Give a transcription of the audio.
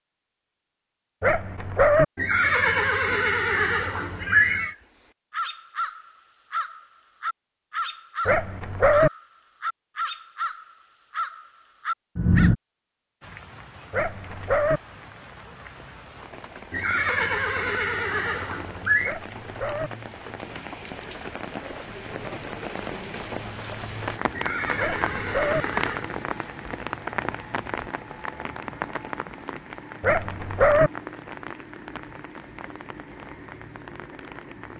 (no speech)